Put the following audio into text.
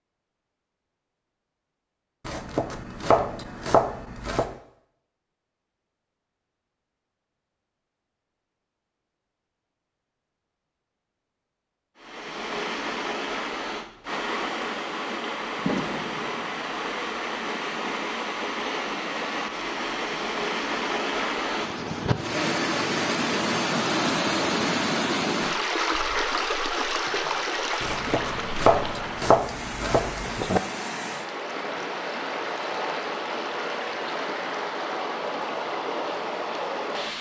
(no speech)